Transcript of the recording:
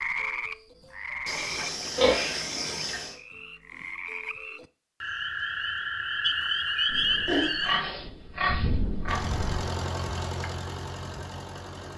(no speech)